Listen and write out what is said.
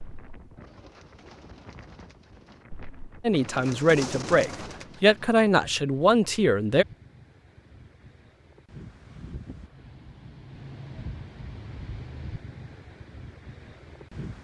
Many times ready to break, yet could I not shed one tear in their